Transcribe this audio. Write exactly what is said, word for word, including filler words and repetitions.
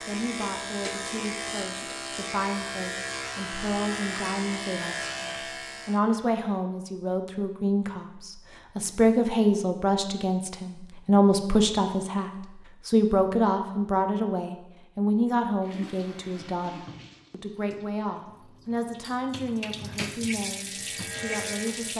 Then he brought forward the two clothes, the fine clothes, and pearls and diamonds they rested. And on his way home, as he rode through a green copse, a sprig of hazel brushed against him and almost pushed off his hat. So he broke it off and brought it away, and when he got home he gave it to his daughter, who lived a great way off. And as the time drew near for her to be married, she got ready to set